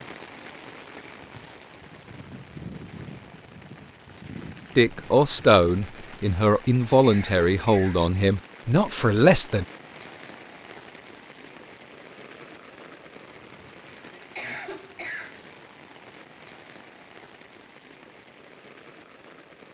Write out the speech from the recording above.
stick or stone in her involuntary hold on him. Not for less than.